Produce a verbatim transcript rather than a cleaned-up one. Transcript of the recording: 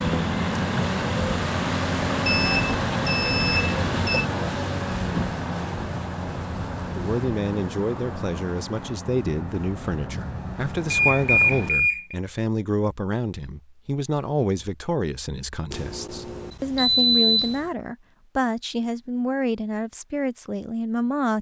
The worthy man enjoyed their pleasure as much as they did the new furniture. After the squire got older, and a family grew up around him, he was not always victorious in his contests. There's nothing really the matter, but she has been worried and out of spirits lately, and mamma